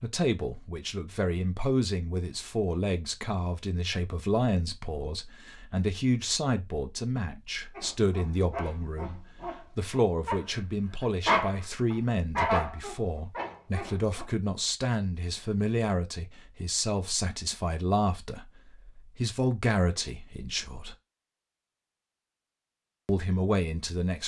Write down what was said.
The table, which looked very imposing with its 4 legs carved in the shape of lion's paws and a huge sideboard to match, stood in the oblong room, the floor of which had been polished by 3 men the day before. Nekhludoff could not stand his familiarity, his self-satisfied laughter, his vulgarity, in short. Pulled him away into the next